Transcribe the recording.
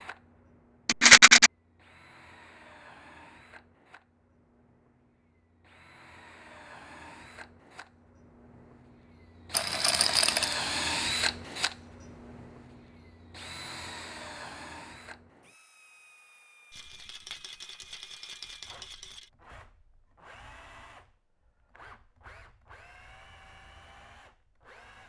(no speech)